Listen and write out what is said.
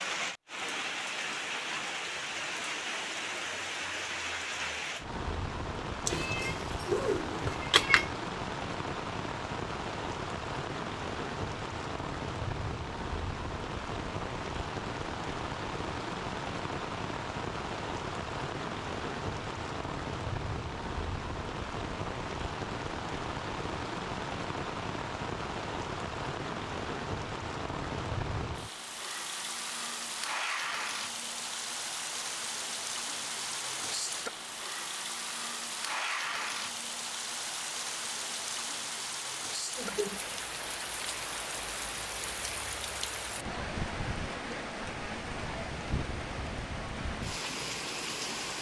(no speech)